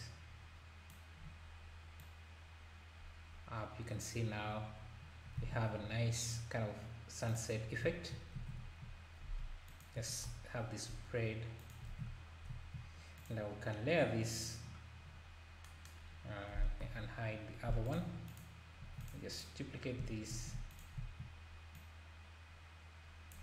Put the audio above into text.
up. You can see now we have a nice kind of sunset effect. Let's have this spread, and I can layer this and hide the other one. Just duplicate this